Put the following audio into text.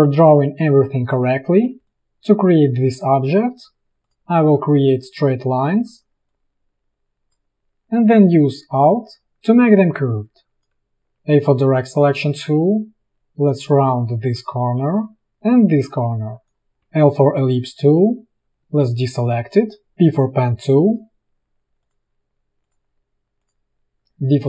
For drawing everything correctly, to create this object, I will create straight lines and then use Alt to make them curved. For Direct Selection tool, let's round this corner and this corner. L for Ellipse tool, let's deselect it. P for Pen tool, D for